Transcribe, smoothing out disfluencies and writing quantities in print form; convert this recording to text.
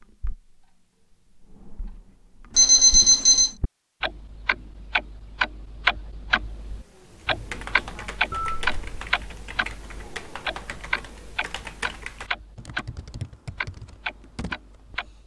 (no speech)